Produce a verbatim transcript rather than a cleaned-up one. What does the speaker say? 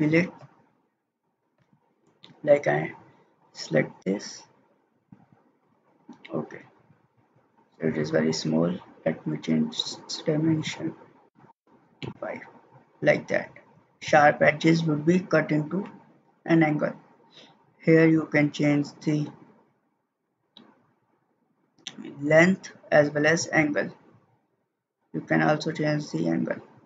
select, like I select this. Okay, so it is very small. Let me change its dimension five, like that. Sharp edges would be cut into an angle. Here you can change the length as well as angle. You can also change the angle.